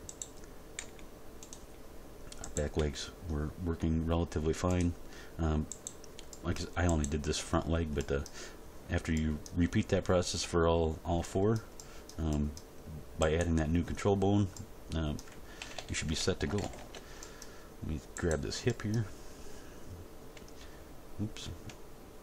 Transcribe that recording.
Our back legs were working relatively fine. Like I only did this front leg, but after you repeat that process for all four, by adding that new control bone, you should be set to go. Let me grab this hip here. Oops.